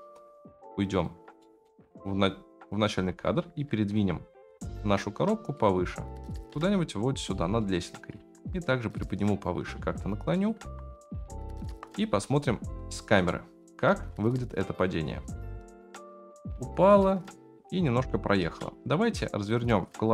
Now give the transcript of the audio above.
Уйдем в начальный кадр и передвинем нашу коробку повыше. Куда-нибудь вот сюда, над лесенкой. И также приподниму повыше, как-то наклоню. И посмотрим с камеры, как выглядит это падение. Упала и немножко проехала. Давайте развернем